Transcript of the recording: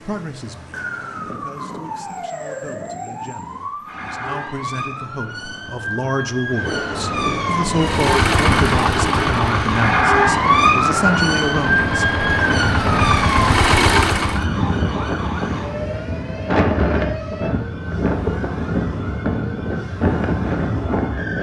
Progress is made because to exceptional ability in general is now presented the hope of large rewards. The so-called orthodox economic analysis is essentially erroneous.